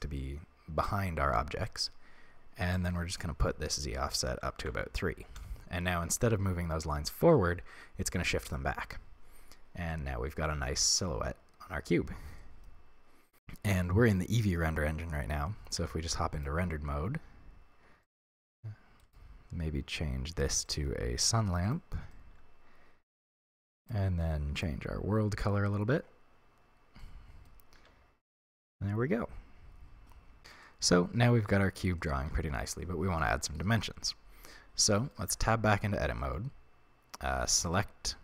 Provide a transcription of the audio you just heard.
to be behind our objects. And then we're just going to put this Z offset up to about 3. And now instead of moving those lines forward, it's going to shift them back. And now we've got a nice silhouette on our cube. And we're in the Eevee render engine right now. So if we just hop into rendered mode, maybe change this to a sun lamp, and then change our world color a little bit. And there we go. So now we've got our cube drawing pretty nicely, but we want to add some dimensions. So let's tab back into edit mode, select